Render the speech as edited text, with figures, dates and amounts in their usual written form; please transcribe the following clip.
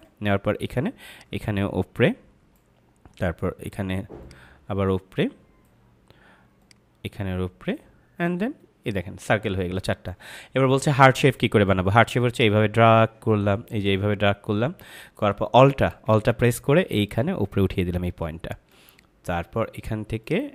নেওয়ার পর এখানে উপরে, তারপর এখানে আবার উপরে, এখানের উপরে, অ্যান্ড দেন এই দেখেন সার্কেল হয়ে গেল 4টা। এবার বলছে হার্ট শেপ কী করে বানাবো। হার্ট শেপ হচ্ছে এইভাবে ড্রাগ করলাম, এই যে এইভাবে ড্রাগ করলাম, করার পর অলটা প্রেস করে এইখানে উপরে উঠিয়ে দিলাম এই পয়েন্টটা। তারপর এখান থেকে